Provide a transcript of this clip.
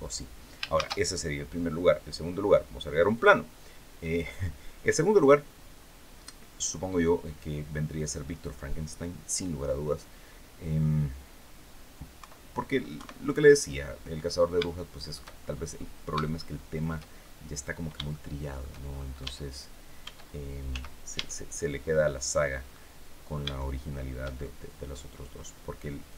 o sí. Ahora, ese sería el primer lugar. El segundo lugar, vamos a agregar un plano. El segundo lugar, supongo yo que vendría a ser Víctor Frankenstein, sin lugar a dudas. Porque lo que le decía, el cazador de brujas, pues es, tal vez el problema es que el tema ya está como que muy trillado, ¿no? Entonces se le queda a la saga con la originalidad de los otros dos. Porque